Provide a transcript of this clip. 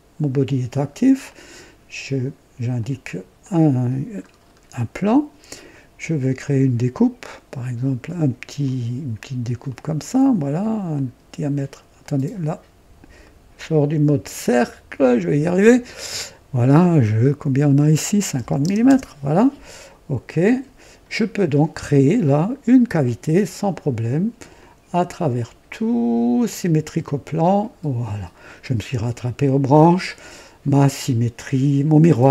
mon body est actif, j'indique un plan, je vais créer une découpe, par exemple une petite découpe comme ça, voilà, un diamètre, attendez, là, sort du mode cercle, je vais y arriver, voilà, combien on a ici, 50 mm, voilà, ok, je peux donc créer là une cavité sans problème, à travers tout, symétrique au plan, voilà, je me suis rattrapé aux branches, ma symétrie, mon miroir.